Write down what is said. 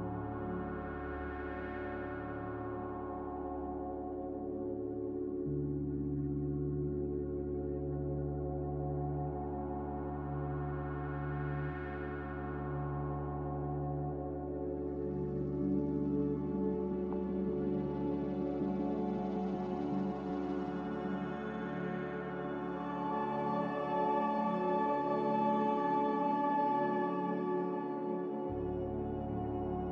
(no speech)